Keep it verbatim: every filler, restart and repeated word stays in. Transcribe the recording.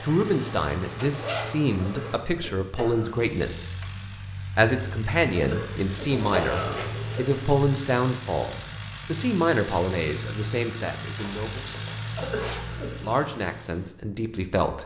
To Rubinstein, this seemed a picture of Poland's greatness, as its companion, in C minor, is of Poland's downfall. The C minor Polonaise of the same set is in noble, large in accents and deeply felt.